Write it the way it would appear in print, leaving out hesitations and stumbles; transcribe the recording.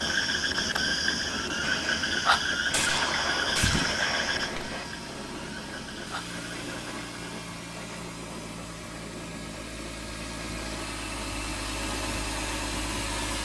(no speech)